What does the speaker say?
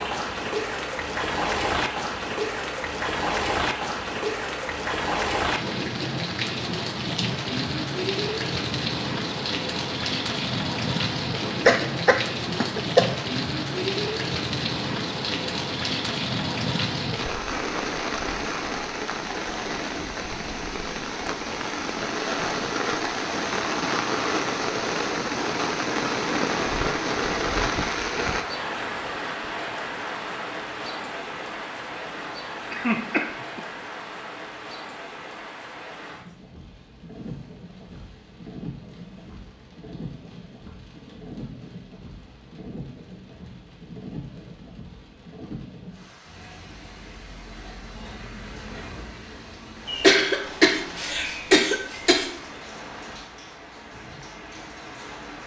(no speech)